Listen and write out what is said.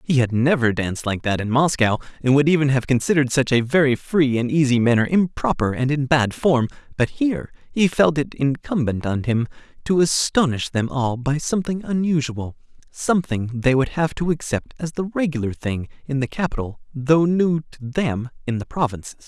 He had never danced like that in Moscow, and would even have considered such a very free and easy manner improper and in bad form, but here he felt it incumbent on him to astonish them all by something unusual, something they would have to accept as the regular thing in the capital, though new to them in the provinces.